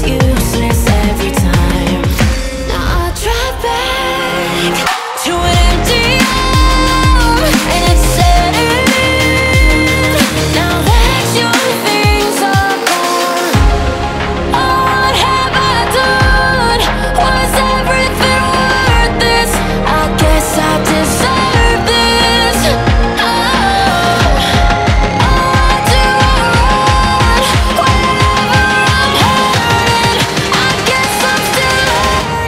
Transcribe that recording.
useless every time. Now I drive back to an empty home, and it's sad. Now that your things are gone, oh, what have I done? Was everything worth this? I guess I deserve this. Oh, why do I run whenever I'm hurting? I guess I'm still